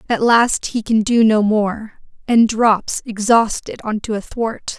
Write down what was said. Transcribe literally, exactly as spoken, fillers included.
At last he can do no more, and drops exhausted onto a thwart.